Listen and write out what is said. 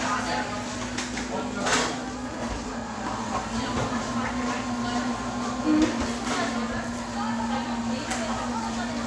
(no speech)